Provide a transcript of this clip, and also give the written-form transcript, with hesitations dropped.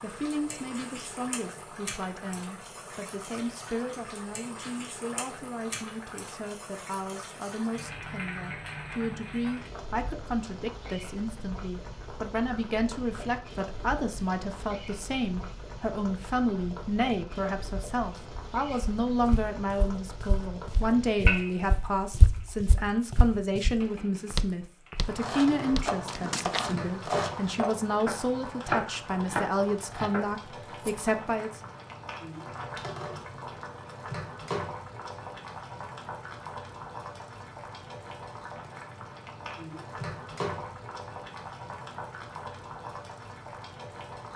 The feelings may be the strongest, replied Anne, but the same spirit of analogy will authorize me to assert that ours are the most tender. To a degree, I could contradict this instantly, but when I began to reflect that others might have felt the same, her own family, nay, perhaps herself, I was no longer at my own disposal. One day only had passed since Anne's conversation with Mrs. Smith, but a keener interest had succeeded, and she was now so little touched by Mr. Elliott's conduct, except by its